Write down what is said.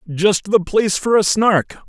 Just the place for a snark.